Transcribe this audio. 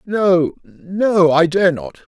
No, I dare not.